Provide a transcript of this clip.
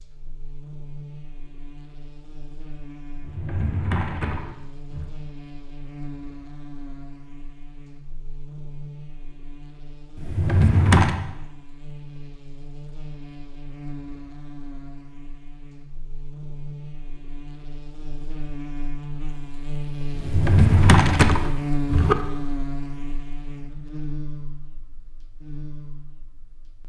(no speech)